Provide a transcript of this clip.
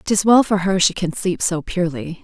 'Tis well for her she can sleep so purely.